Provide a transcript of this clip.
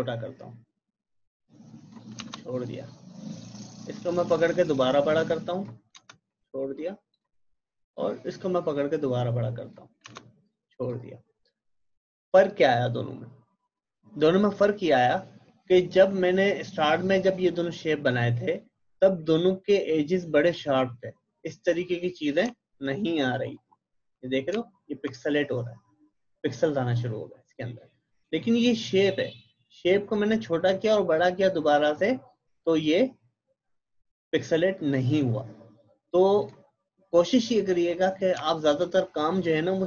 छोटा करता हूँ, छोड़ दिया। इसको मैं पकड़ के दोबारा बड़ा करता हूँ, छोड़ दिया। और इसको मैं पकड़ के दोबारा बड़ा करता हूँ, छोड़ दिया। फर्क क्या आया दोनों में फर्क ये आया कि जब मैंने स्टार्ट में जब ये दोनों शेप बनाए थे तब दोनों के एजेस बड़े शार्प थे, इस तरीके की चीजें नहीं आ रही। ये देख रहे हो, ये पिक्सलेट हो रहा है, पिक्सल्स आना शुरू हो गए इसके अंदर। लेकिन ये शेप है, शेप को मैंने छोटा किया और बड़ा किया दोबारा से, तो ये पिक्सलेट नहीं हुआ। तो कोशिश ये करिएगा कि आप ज्यादातर काम जो है ना वो